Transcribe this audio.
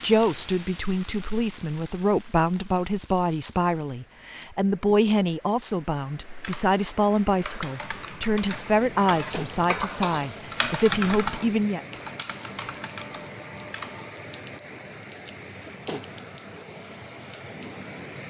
Joe stood between two policemen with a rope bound about his body spirally, and the boy Henny, also bound, beside his fallen bicycle, turned his ferret eyes from side to side, as if he hoped even yet